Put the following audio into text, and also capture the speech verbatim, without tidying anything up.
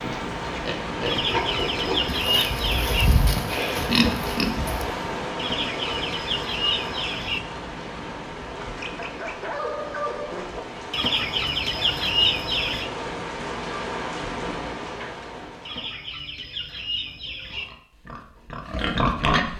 (no speech)